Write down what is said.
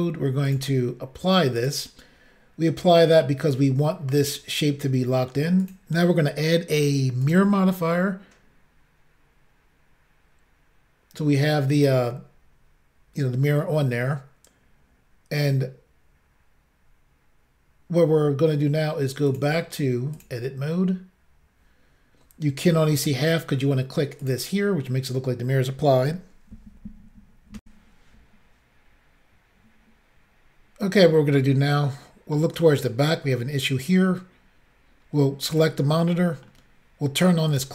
We're going to apply this. We apply that because we want this shape to be locked in. Now we're going to add a mirror modifier. So we have the the mirror on there. And what we're going to do now is go back to edit mode. You can only see half because you want to click this here, which makes it look like the mirror is applied. Okay, what we're going to do now, we'll look towards the back. We have an issue here. We'll select the monitor. We'll turn on this